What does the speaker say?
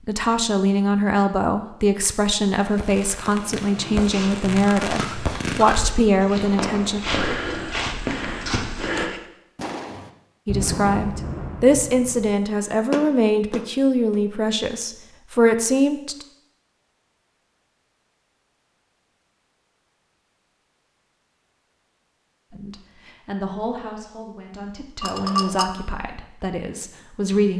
Natasha leaning on her elbow, the expression of her face constantly changing with the narrative, watched Pierre with an attention. He described, "This incident has ever remained peculiarly precious, for it seemed and the whole household went on tiptoe when he was occupied, that is, was reading